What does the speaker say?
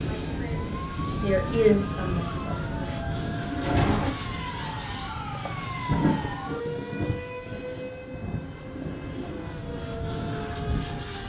My friends, there is a method.